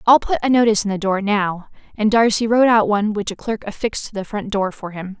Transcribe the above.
I'll put a notice in the door now," and Darcy wrote out one which a clerk affixed to the front door for him.